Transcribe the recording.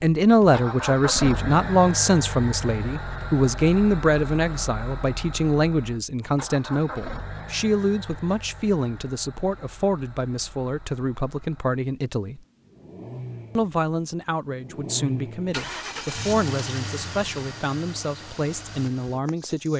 And in a letter which I received not long since from this lady, who was gaining the bread of an exile by teaching languages in Constantinople, she alludes with much feeling to the support afforded by Miss Fuller to the Republican Party in Italy. Violence and outrage would soon be committed. The foreign residents especially found themselves placed in an alarming situation.